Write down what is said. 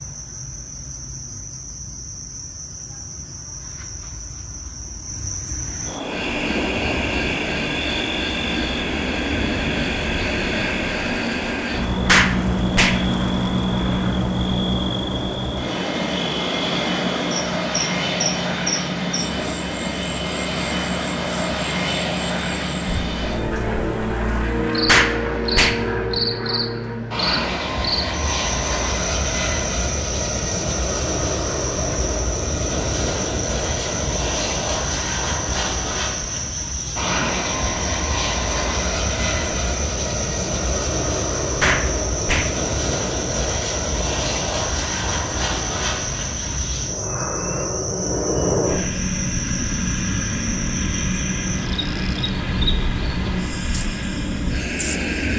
(no speech)